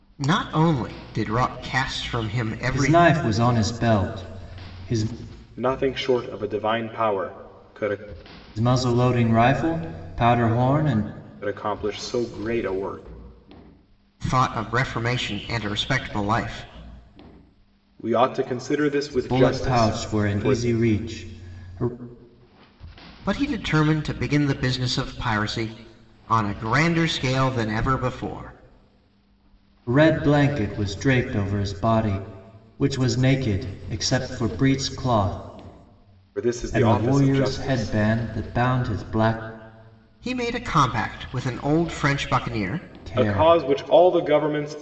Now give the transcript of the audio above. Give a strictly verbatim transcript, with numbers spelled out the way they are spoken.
Not only did Rock cast from him every... His knife was on his belt. His... Nothing short of a divine power could... His muzzle-loading rifle, powder horn, and... could accomplish so great a work. Thought of reformation and a respectable life. We ought to consider this with bullet justice. Pouch were in easy reach. Her... But he determined to begin the business of piracy on a grander scale than ever before. A red blanket was draped over his body, which was naked except for breech cloth, for this is the and office a warrior's of headband that bound his black... He made a compact with an old French buccaneer, a cause which all the governments